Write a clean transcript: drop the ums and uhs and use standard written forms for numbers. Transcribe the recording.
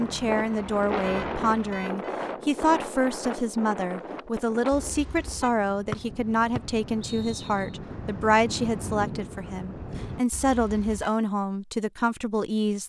chair in the doorway, pondering, he thought first of his mother, with a little secret sorrow that he could not have taken to his heart the bride she had selected for him, and settled in his own home to the comfortable ease